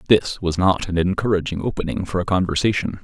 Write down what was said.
This was not an encouraging opening for a conversation.